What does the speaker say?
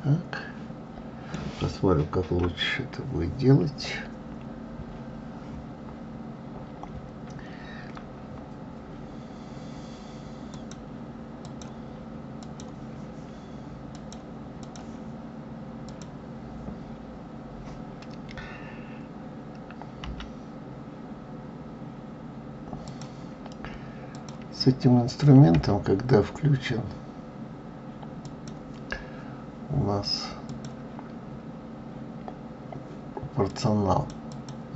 Так. Посмотрим, как лучше это будет делать. С этим инструментом, когда включен у нас пропорционал